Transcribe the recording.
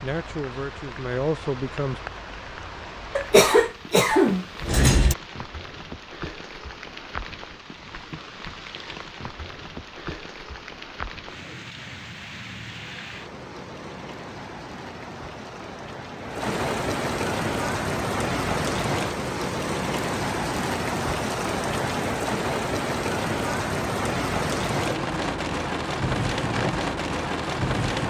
Natural virtues may also become